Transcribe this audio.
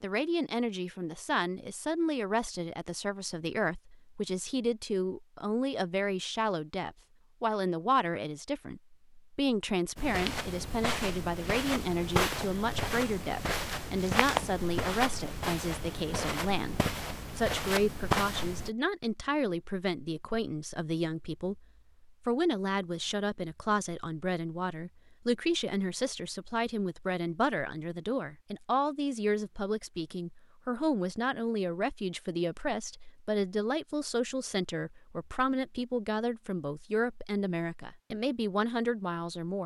the radiant energy from the sun is suddenly arrested at the surface of the Earth, which is heated to only a very shallow depth, while in the water it is different. Being transparent, it is penetrated by the radiant energy to a much greater depth, and is not suddenly arrested, as is the case on land. Such grave precautions did not entirely prevent the acquaintance of the young people, for when a lad was shut up in a closet on bread and water, Lucretia and her sister supplied him with bread and butter under the door. In all these years of public speaking, her home was not only a refuge for the oppressed, but a delightful social center where prominent people gathered from both Europe and America. It may be 100 miles or more